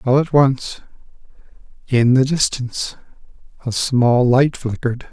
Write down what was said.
All at once, in the distance, a small light flickered.